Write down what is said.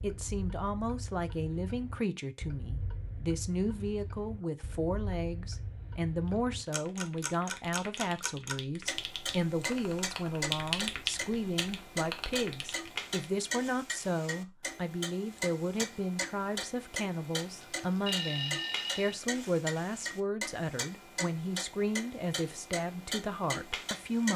It seemed almost like a living creature to me, this new vehicle with 4 legs, and the more so when we got out of axle grease and the wheels went along squealing like pigs. If this were not so, I believe there would have been tribes of cannibals among them. Scarcely were the last words uttered when he screamed as if stabbed to the heart. A few